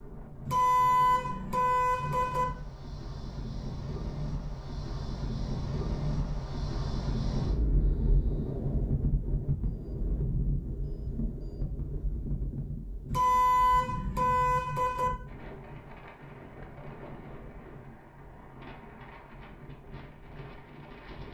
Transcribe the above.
(no speech)